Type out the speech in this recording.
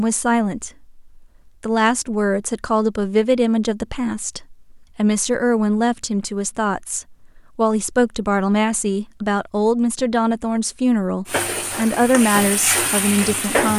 was silent. The last words had called up a vivid image of the past, and Mr. Irwin left him to his thoughts, while he spoke to Bartle Massey about old Mr. Donnithorne's funeral and other matters of an indifferent kind.